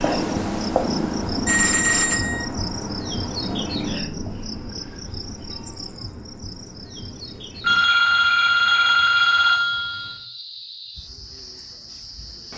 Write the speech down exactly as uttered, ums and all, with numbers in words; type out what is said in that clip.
(no speech)